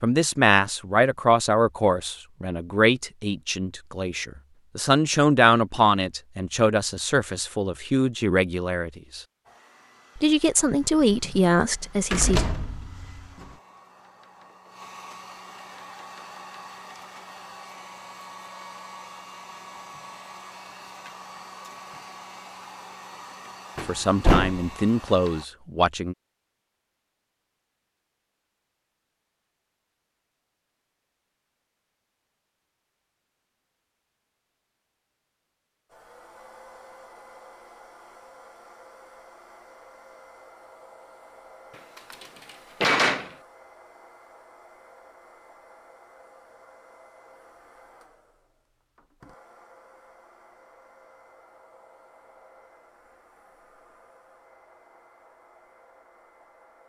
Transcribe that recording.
From this mass, right across our course, ran a great ancient glacier. The sun shone down upon it and showed us a surface full of huge irregularities. "Did you get something to eat?" he asked as he seated. For some time in thin clothes, watching.